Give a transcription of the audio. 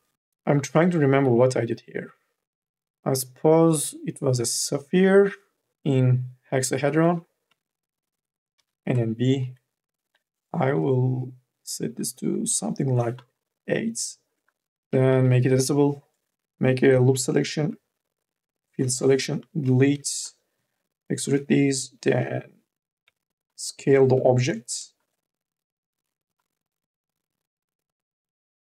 I'm trying to remember what I did here. I suppose it was a sphere in hexahedron. And then B, I will set this to something like 8. Then make it editable, make a loop selection, field selection, delete, extrude these, then scale the objects.